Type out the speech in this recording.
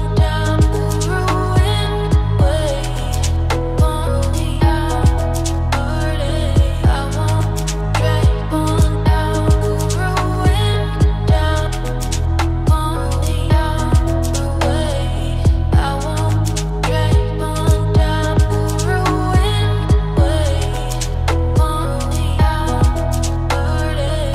(no speech)